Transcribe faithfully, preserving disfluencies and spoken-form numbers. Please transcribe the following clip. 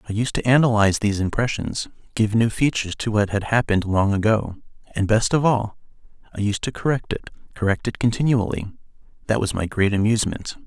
I used to analyze these impressions, give new features to what had happened long ago, and best of all, I used to correct it, correct it continually. That was my great amusement.